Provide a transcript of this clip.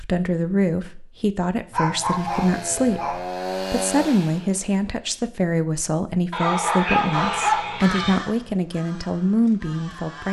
under the roof, he thought at first that he could not sleep. But suddenly his hand touched the fairy whistle and he fell asleep at once and did not waken again until a moonbeam fell bright